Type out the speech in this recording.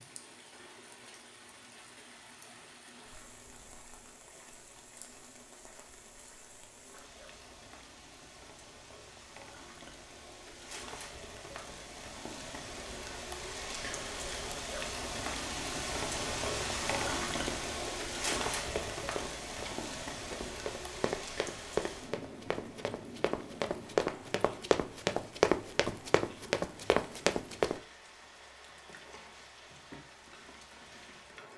(no speech)